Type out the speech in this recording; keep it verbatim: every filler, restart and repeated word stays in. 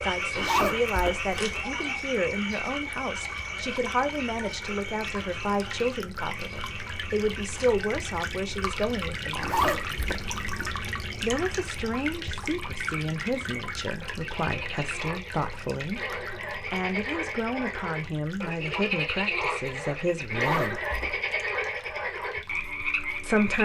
Besides this, she realized that if even here in her own house she could hardly manage to look after her five children properly, they would be still worse off where she was going with them all. There was a strange secrecy in his nature, replied Hester thoughtfully, and it has grown upon him by the hidden practices of his woman. Sometimes